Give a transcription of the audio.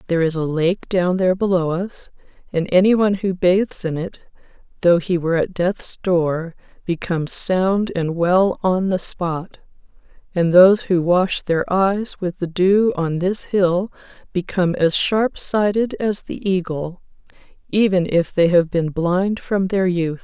There is a lake down there below us, and anyone who bathes in it, though he were at death's door, becomes sound and well on the spot. And those who wash their eyes with the dew on this hill become as sharp-sighted as the eagle, even if they have been blind from their youth.